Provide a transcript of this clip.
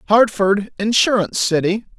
Hartford, Insurance City,